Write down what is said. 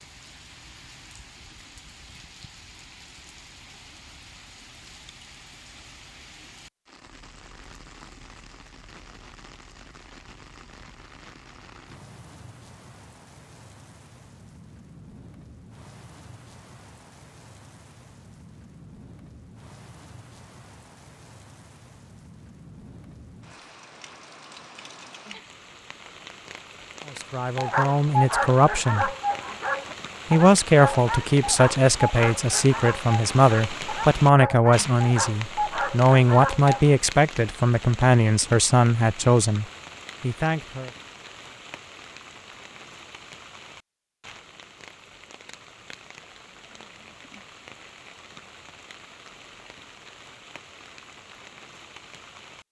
Rival Rome in its corruption. He was careful to keep such escapades a secret from his mother, but Monica was uneasy, knowing what might be expected from the companions her son had chosen. He thanked her.